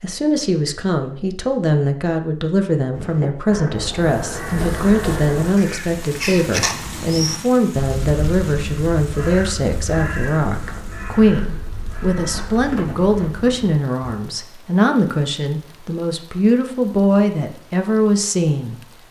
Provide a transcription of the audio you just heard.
As soon as he was come, he told them that God would deliver them from their present distress, and had granted them an unexpected favor, and informed them that a river should run for their sakes out of the rock. Queen, with a splendid golden cushion in her arms, and on the cushion the most beautiful boy that ever was seen.